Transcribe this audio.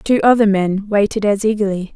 2 other men waited as eagerly.